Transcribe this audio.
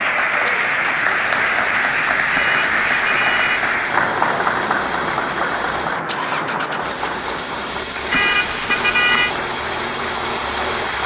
(no speech)